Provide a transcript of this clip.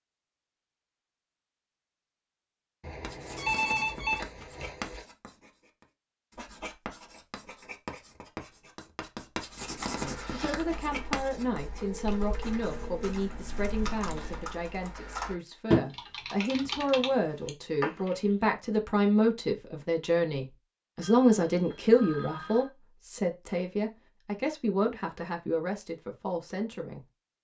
Have you ever lit a campfire at night in some rocky nook or beneath the spreading boughs of a gigantic spruce fir? A hint or a word or two brought him back to the prime motive of their journey. "As long as I didn't kill you, Raffle," said Tavia, "I guess we won't have to have you arrested for false entering."